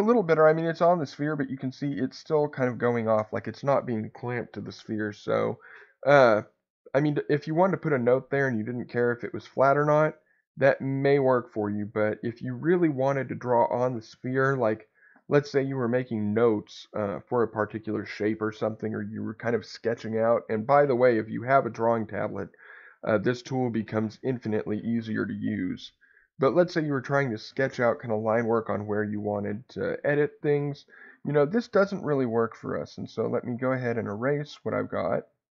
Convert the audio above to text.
a little better. I mean, it's on the sphere, but you can see it's still kind of going off, like it's not being clamped to the sphere. So, I mean, if you wanted to put a note there and you didn't care if it was flat or not, that may work for you. But if you really wanted to draw on the sphere, like let's say you were making notes for a particular shape or something, or you were kind of sketching out. And by the way, if you have a drawing tablet, this tool becomes infinitely easier to use. But let's say you were trying to sketch out kind of line work on where you wanted to edit things. You know, this doesn't really work for us. And so let me go ahead and erase what I've got.